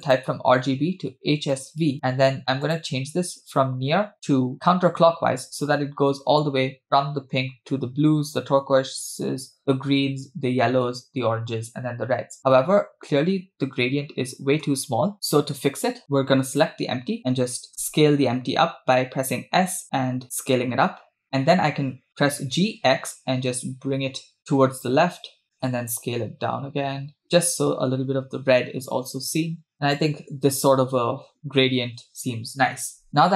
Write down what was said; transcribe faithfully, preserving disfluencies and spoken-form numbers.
type from R G B to H S V, and then I'm going to change this from near to counterclockwise so that it goes all the way from the pink to the blues, the turquoises, the greens, the yellows, the oranges, and then the reds. However, clearly the gradient is way too small. So to fix it, we're going to select the empty and just scale the empty up by pressing S and scaling it up. And then I can press G X and just bring it towards the left and then scale it down again, just so a little bit of the red is also seen. And I think this sort of a gradient seems nice. Now that